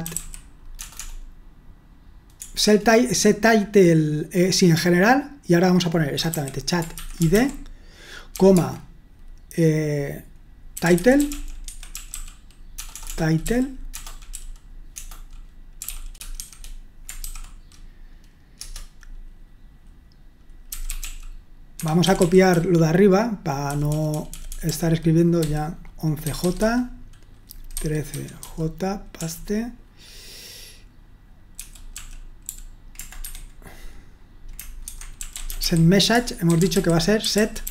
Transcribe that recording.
set title, sí, en general, y ahora vamos a poner exactamente chat ID, coma, title, vamos a copiar lo de arriba para no estar escribiendo ya 11J, 13J, paste. Set message, hemos dicho que va a ser set